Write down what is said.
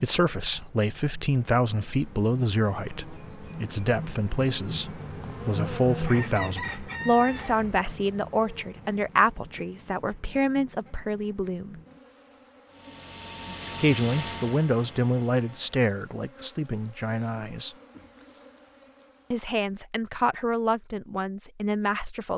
Its surface lay 15,000 feet below the zero height. Its depth in places was a full 3,000. Lawrence found Bessie in the orchard under apple trees that were pyramids of pearly bloom. Occasionally, the windows dimly lighted stared like sleeping giant eyes. His hands uncaught her reluctant ones in a masterful